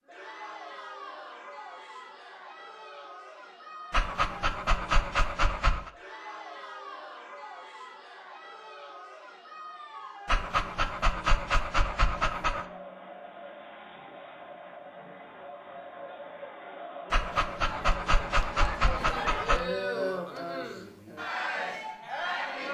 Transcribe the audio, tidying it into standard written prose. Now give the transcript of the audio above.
(no speech)